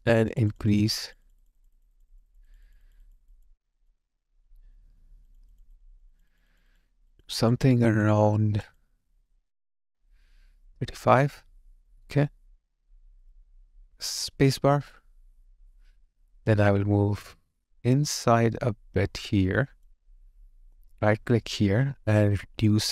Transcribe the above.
and increase something around 35. Okay, spacebar. Then I will move inside a bit here, right click here and reduce